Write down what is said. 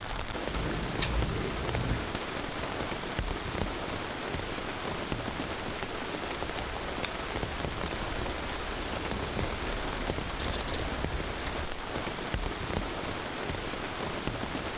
(no speech)